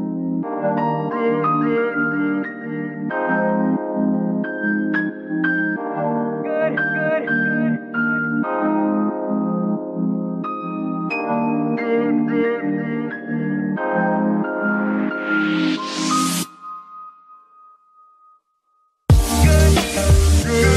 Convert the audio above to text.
(no speech)